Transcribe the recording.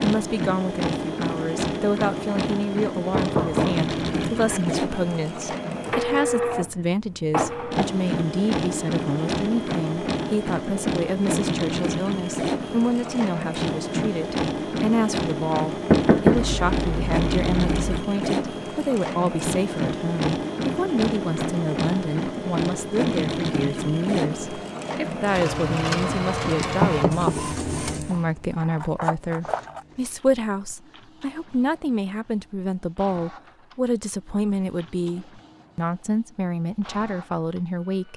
He must be gone within a few hours, though without feeling any real alarm for his hand, to lessen his repugnance. It has its disadvantages, which may indeed be said of almost anything. He thought principally of Mrs. Churchill's illness, and wanted to know how she was treated. And as for the ball, it was shocking to have dear Emma disappointed, for they would all be safer at home. If one really wants to know London, one must live there for years and years. If that is what he means, he must be a jolly muff, remarked the Honourable Arthur. Miss Woodhouse, I hope nothing may happen to prevent the ball. What a disappointment it would be. Nonsense, merriment, and chatter followed in her wake.